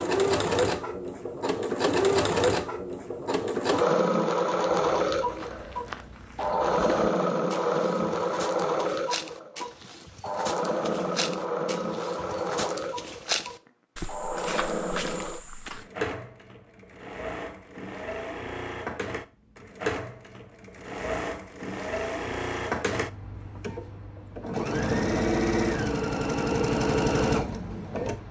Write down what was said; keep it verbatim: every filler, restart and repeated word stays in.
(no speech)